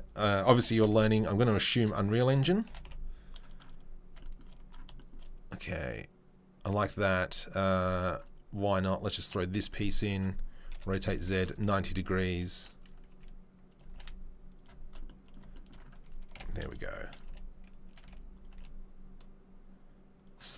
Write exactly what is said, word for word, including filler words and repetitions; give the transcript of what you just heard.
Uh, obviously, you're learning, I'm going to assume, Unreal Engine. Okay, I like that. Uh, why not? Let's just throw this piece in. Rotate Z ninety degrees. There we go.